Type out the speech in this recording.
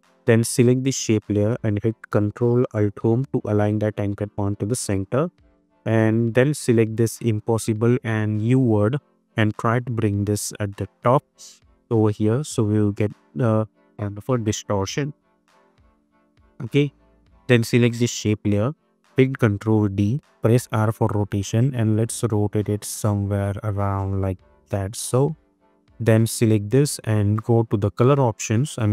Then select the shape layer and hit Ctrl-Alt-Home to align that anchor point to the center. And then select this impossible and new word and try to bring this at the top over here. So we will get the kind of a distortion. Okay. Then select the shape layer, hit Ctrl-D, press R for rotation, and let's rotate it somewhere around like that. So then select this and go to the color options.